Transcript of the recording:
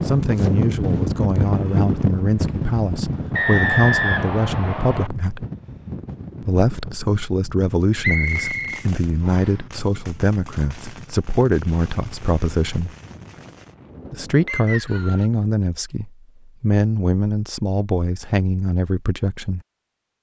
Something unusual was going on around the Mariinsky Palace, where the Council of the Russian Republic met. The left socialist revolutionaries and the United Social Democrats supported Martov's proposition. The streetcars were running on the Nevsky, men, women, and small boys hanging on every projection.